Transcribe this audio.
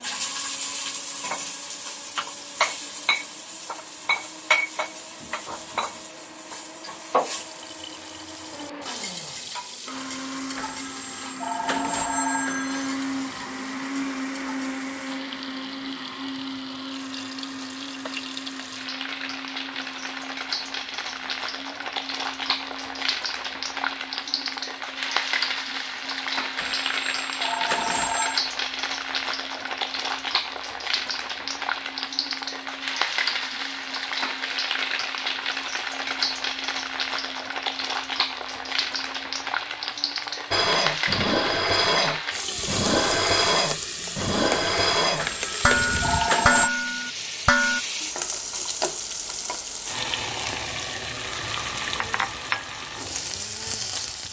(no speech)